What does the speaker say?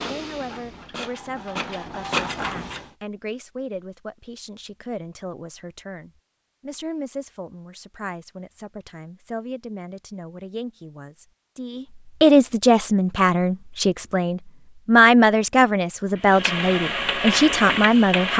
Today, however, there were several who had questions to ask, and Grace waited with what patience she could until it was her turn. Mr. and Mrs. Fulton were surprised when at supper time Sylvia demanded to know what a Yankee was. "It is the jessamine pattern," she explained. "My mother's governess was a Belgian lady, and she taught my mother